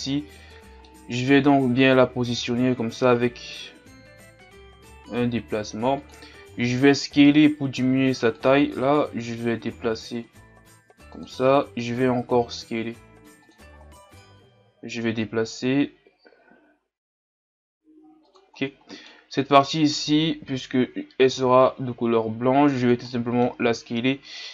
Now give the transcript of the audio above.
ici. Je vais donc bien la positionner comme ça avec un déplacement. Je vais scaler pour diminuer sa taille. Là, je vais déplacer comme ça. Je vais encore scaler. Je vais déplacer. Ok. Cette partie ici, puisque elle sera de couleur blanche, je vais tout simplement la scaler